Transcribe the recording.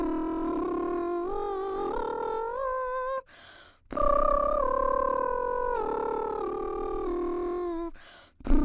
(no speech)